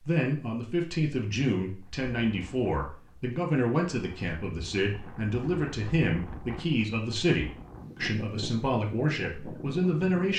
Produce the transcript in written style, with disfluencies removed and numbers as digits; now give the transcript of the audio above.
Then, on the 15th of June, 1094, the governor went to the camp of the Cid and delivered to him the keys of the city. The action of a symbolic worship was in the veneration